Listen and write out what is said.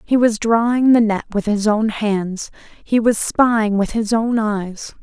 He was drawing the net with his own hands. He was spying with his own eyes.